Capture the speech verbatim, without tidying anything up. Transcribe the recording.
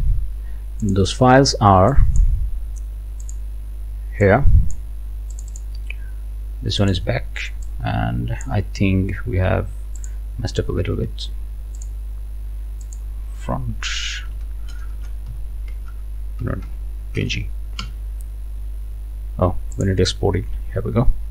Those files are here. This one is back, and I think we have messed up a little bit. Front not P N G. Oh, we need to export it. Here we go.